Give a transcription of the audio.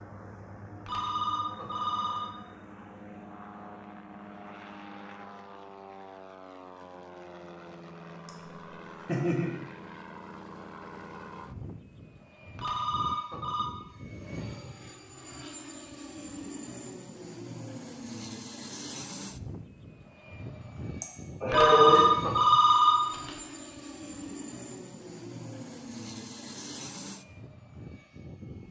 Pakai roti.